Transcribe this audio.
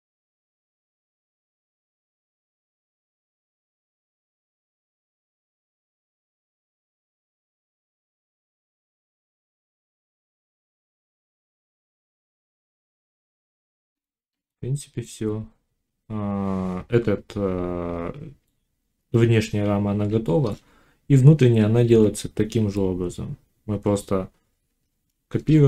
В принципе, все. Внешняя рама, она готова. И внутренняя она делается таким же образом. Мы просто копируем.